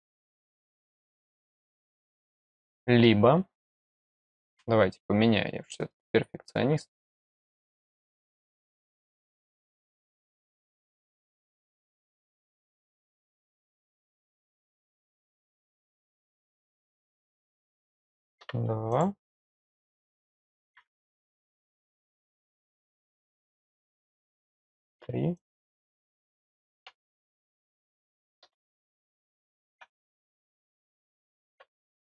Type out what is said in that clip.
Либо, давайте поменяю, я все-таки перфекционист. Да. Три.